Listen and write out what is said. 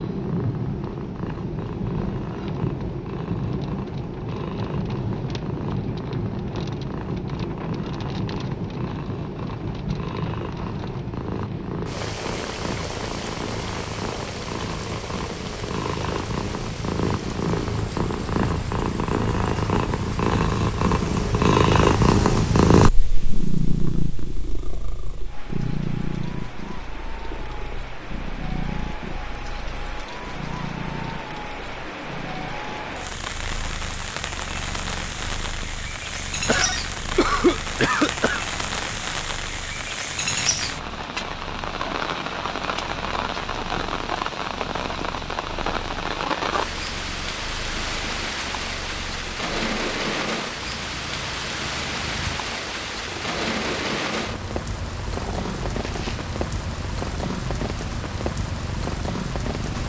(no speech)